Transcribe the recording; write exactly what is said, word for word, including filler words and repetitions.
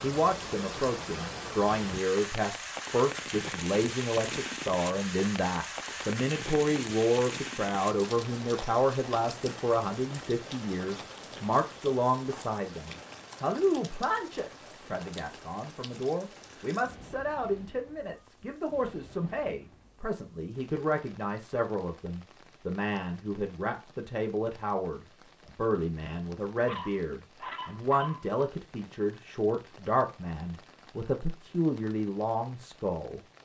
He watched them approaching, drawing nearer past first this blazing electric star and then that, the minatory roar of the crowd, over whom their power had lasted for a hundred and fifty years, marched along beside them. "Halloo, Planchet!" cried the Gascon from a door. "We must set out in ten minutes. Give the horses some hay." Presently he could recognize several of them. The man who had rapped the table at Howard, a burly man with a red beard, and one delicate-featured, short, dark man with a peculiarly long skull.